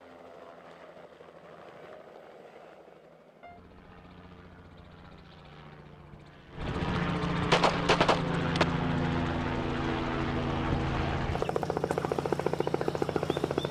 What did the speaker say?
(no speech)